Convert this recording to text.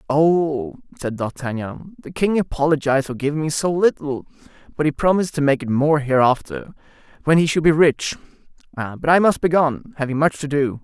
"Oh," said D'Artagnan, "the king apologized for giving me so little, but he promised to make it more hereafter, when he should be rich. But I must be gone, having much to do."